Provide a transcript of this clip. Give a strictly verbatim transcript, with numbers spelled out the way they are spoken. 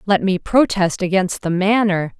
Let me protest against the manner